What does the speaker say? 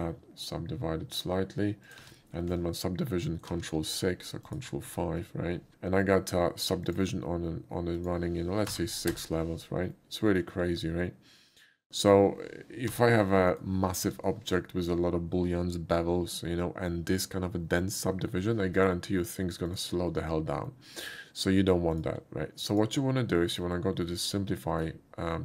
subdivided slightly, and then my subdivision Control 6 or Control 5, right? And I got subdivision on it running in, let's say, 6 levels, right? It's really crazy, right? So if I have a massive object with a lot of booleans, bevels, you know, and this kind of a dense subdivision, I guarantee you things gonna slow the hell down. So you don't want that, right? So what you want to do is you want to go to the simplify